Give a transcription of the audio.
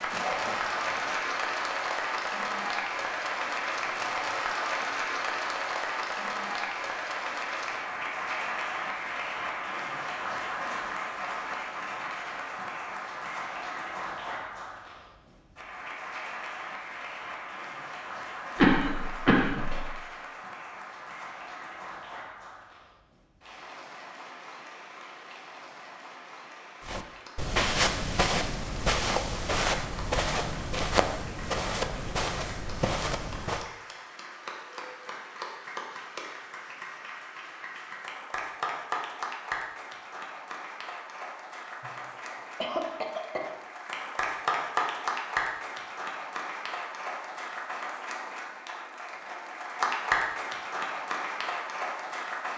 (no speech)